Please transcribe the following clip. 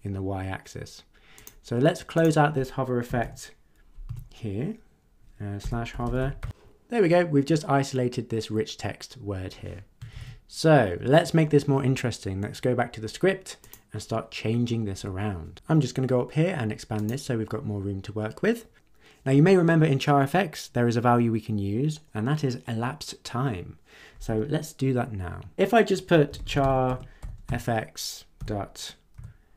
in the y-axis. So let's close out this hover effect here, /hover. There we go, we've just isolated this rich text word here. So let's make this more interesting. Let's go back to the script and start changing this around. I'm just going to go up here and expand this so we've got more room to work with. Now you may remember in CharFX there is a value we can use, and that is elapsed time. So let's do that now. If I just put charfx.elapsed